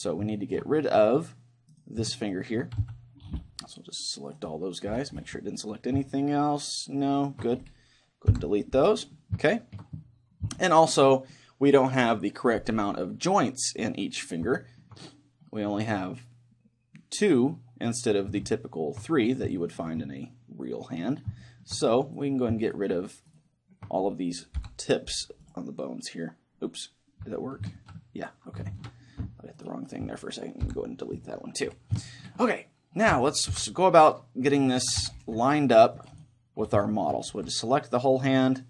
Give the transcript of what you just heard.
So we need to get rid of this finger here. So we'll just select all those guys. Make sure it didn't select anything else. No, good. Go ahead and delete those. Okay. And also, we don't have the correct amount of joints in each finger. We only have 2 instead of the typical 3 that you would find in a real hand. So we can go ahead and get rid of all of these tips on the bones here. Oops, did that work? Yeah, okay. I hit the wrong thing there for a second. Go ahead and delete that one too. Okay, now let's go about getting this lined up with our model. So we'll just select the whole hand,